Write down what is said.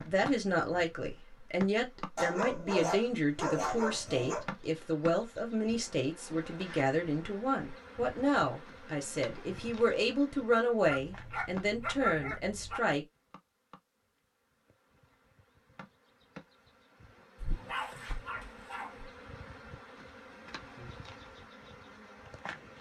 That is not likely, and yet there might be a danger to the poor state if the wealth of many states were to be gathered into one. What now, I said, if he were able to run away and then turn and strike?